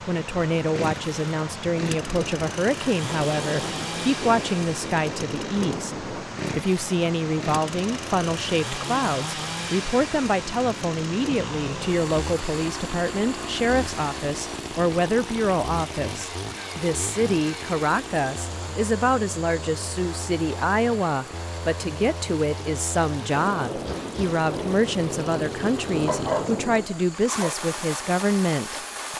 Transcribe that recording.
When a tornado watch is announced during the approach of a hurricane, however, keep watching the sky to the east. If you see any revolving, funnel-shaped clouds, report them by telephone immediately to your local police department, sheriff's office, or weather bureau office. This city, Caracas, is about as large as Sioux City, Iowa, but to get to it is some job. He robbed merchants of other countries who tried to do business with his government.